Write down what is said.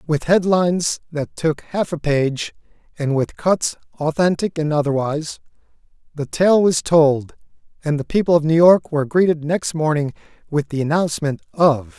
with headlines that took half a page, and with cuts, authentic and otherwise. The tale was told, and the people of New York were greeted next morning with the announcement of